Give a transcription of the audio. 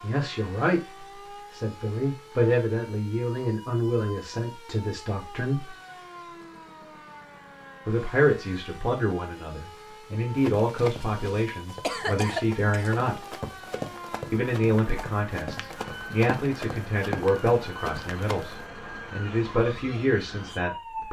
"Yes, you're right," said Billy, but evidently yielding an unwilling assent to this doctrine. For the pirates used to plunder one another, and indeed all coast populations, whether seafaring or not. Even in the Olympic contests, the athletes who contended wore belts across their middles, and it is but a few years since that